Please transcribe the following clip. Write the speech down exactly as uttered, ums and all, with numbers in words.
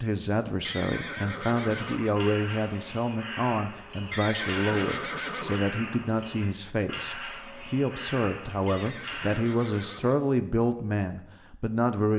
his adversary and found that he already had his helmet on and visor lowered, so that he could not see his face. He observed, however, that he was a sturdily built man, but not very